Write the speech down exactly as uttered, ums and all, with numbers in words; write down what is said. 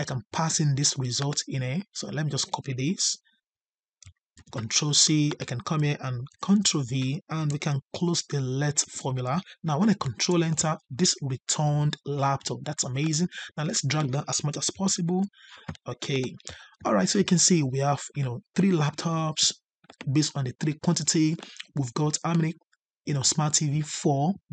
I can pass in this result in here. So let me just copy this. Control C, I can come here and Control V, and we can close the let formula. Now when I Control Enter, this returned laptop. That's amazing. Now let's drag that as much as possible. Okay, all right, so you can see we have, you know, three laptops based on the three quantity. We've got how many, you know, smart T V? Four.